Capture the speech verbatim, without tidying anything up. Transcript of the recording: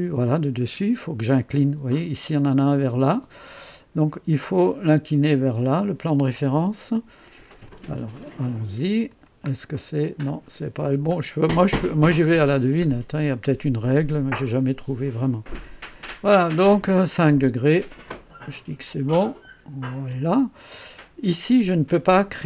Voilà, de dessus, il faut que j'incline. Vous voyez, ici on en a un vers là. Donc il faut l'incliner vers là, le plan de référence. Alors, allons-y. Est-ce que c'est... Non, c'est pas le bon cheveu. Moi, je, moi j'y vais à la devinette. Hein. Il y a peut-être une règle, mais je n'ai jamais trouvé vraiment. Voilà, donc cinq degrés. Je dis que c'est bon. Voilà. Ici, je ne peux pas créer